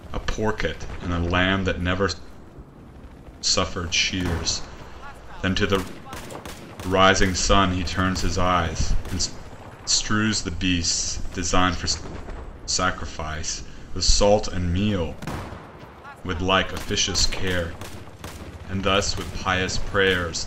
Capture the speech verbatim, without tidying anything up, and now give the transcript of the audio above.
a porket, and a lamb that never suffered shears. Then to the rising sun he turns his eyes, and strews the beasts designed for sacrifice with salt and meal, with like officious care. And thus with pious prayers